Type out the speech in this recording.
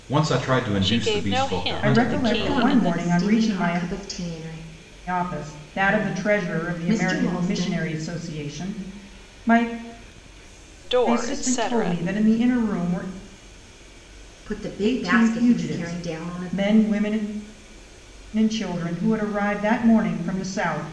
Once I tried to induce the beast folk. I recollect one morning on reaching my office, that of the treasurer of the American Missionary Association, my assistant told me that in the inner room were put the big basket he was carrying down on it. Men, women, and children who had arrived that morning from the south.